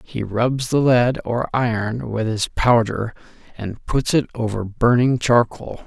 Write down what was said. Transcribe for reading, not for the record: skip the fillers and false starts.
He rubs the lead or iron with his powder and puts it over burning charcoal.